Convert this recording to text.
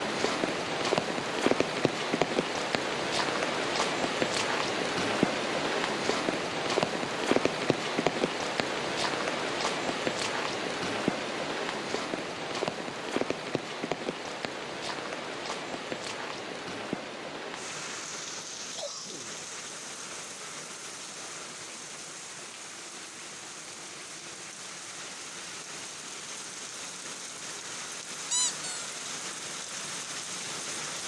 (no speech)